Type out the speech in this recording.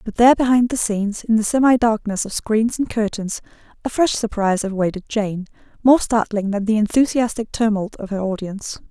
But there behind the scenes, in the semi-darkness of screens and curtains, a fresh surprise awaited Jane, more startling than the enthusiastic tumult of her audience.